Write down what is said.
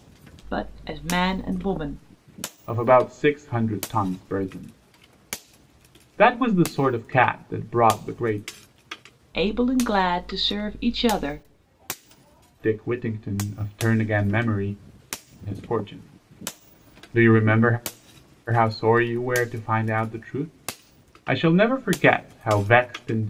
but as man and woman, of about 600 tons burden. That was the sort of cat that brought the great, able and glad to serve each other, Dick Whittington of Turn Again memory, his fortune. Do you remember how sorry you were to find out the truth? I shall never forget how vexed and